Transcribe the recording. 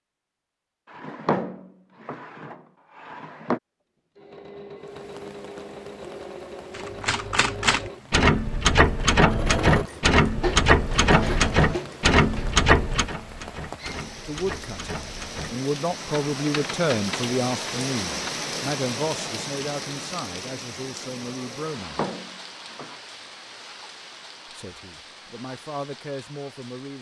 The woodcutter, and would not probably return till the afternoon. Madame Voss was no doubt inside, as was also Marie Bromar. Said he, but my father cares more for Marie